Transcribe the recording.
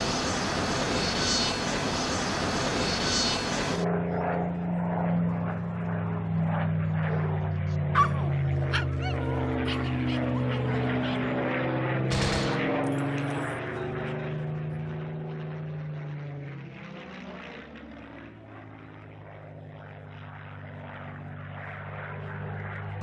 (no speech)